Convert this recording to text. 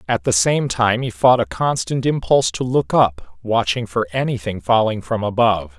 At the same time, he fought a constant impulse to look up, watching for anything falling from above.